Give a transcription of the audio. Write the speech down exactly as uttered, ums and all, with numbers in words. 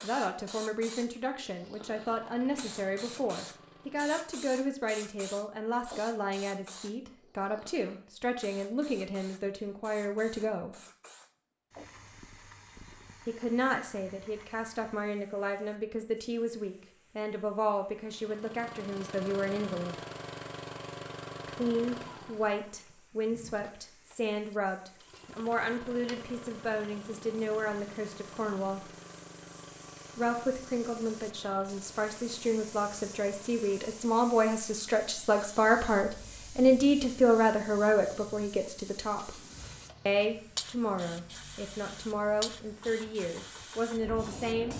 That ought to form a brief introduction, which I thought unnecessary before." He got up to go to his writing table, and Laska, lying at his feet, got up too, stretching and looking at him as though to inquire where to go. He could not say that he had cast off Marya Nikolaevna because the tea was weak, and above all because she would look after him as though he were an invalid. Clean, white, wind-swept, sand-rubbed, a more unpolluted piece of bone existed nowhere on the coast of Cornwall. Rough with crinkled limpet shells and sparsely strewn with locks of dry seaweed, a small boy has to stretch his legs far apart, and indeed to feel rather heroic before he gets to the top. Today, tomorrow, if not tomorrow, in thirty years. Wasn't it all the same?